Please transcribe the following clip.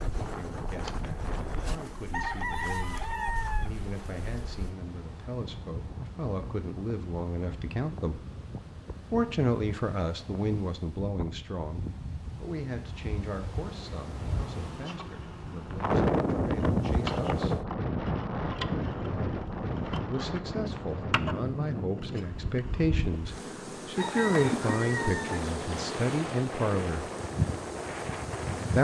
couldn't see the rings, and even if I had seen them with a telescope, a fellow couldn't live long enough to count them. Fortunately for us, the wind wasn't blowing strong, but we had to change our course some, so faster. The winds chased us. I was successful beyond my hopes and expectations, securing fine pictures of his study and parlor.